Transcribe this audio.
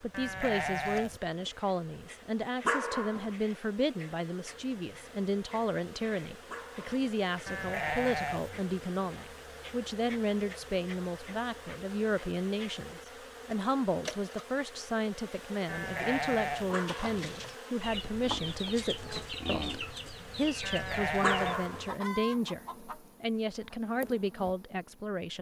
But these places were in Spanish colonies, and access to them had been forbidden by the mischievous and intolerant tyranny, ecclesiastical, political, and economic, which then rendered Spain the most backward of European nations. And Humboldt was the first scientific man of intellectual independence who had permission to visit them. His trip was one of adventure and danger, and yet it can hardly be called exploration